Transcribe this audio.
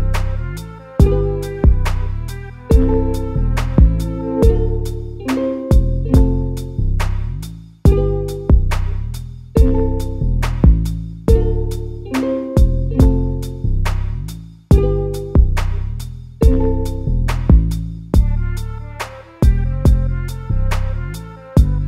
(no speech)